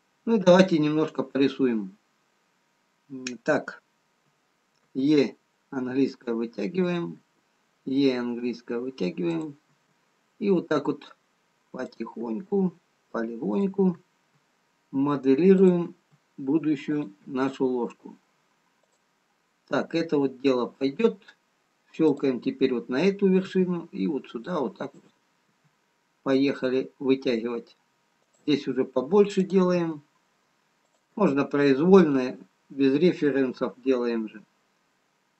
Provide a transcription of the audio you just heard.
Ну и давайте немножко порисуем. Так, Е английское вытягиваем. Е английское вытягиваем. И вот так вот потихоньку, полегоньку моделируем будущую нашу ложку. Так, это вот дело пойдет. Щелкаем теперь вот на эту вершину и вот сюда вот так вот. Поехали вытягивать. Здесь уже побольше делаем. Можно произвольно, без референсов делаем же.